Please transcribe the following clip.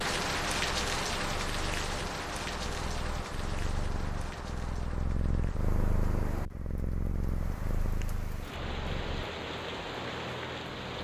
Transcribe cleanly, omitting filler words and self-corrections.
(no speech)